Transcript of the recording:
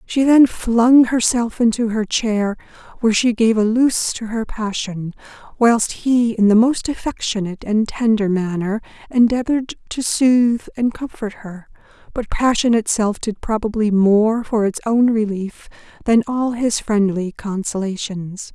She then flung herself into her chair, where she gave a loose to her passion, whilst he, in the most affectionate and tender manner, endeavoured to soothe and comfort her. But passion itself did probably more for its own relief than all his friendly consolations.